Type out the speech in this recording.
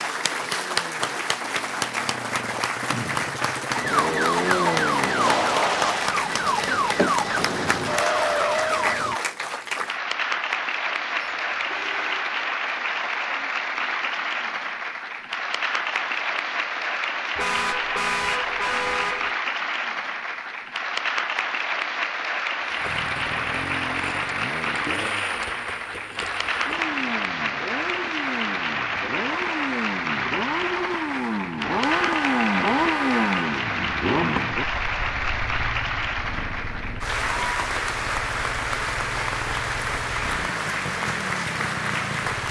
(no speech)